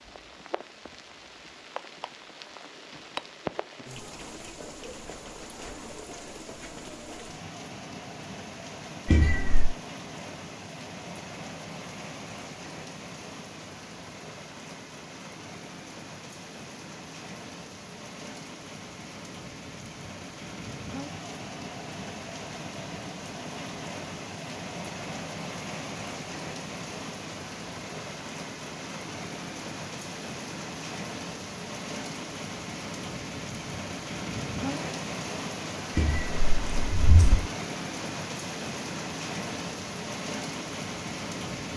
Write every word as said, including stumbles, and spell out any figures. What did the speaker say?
(no speech)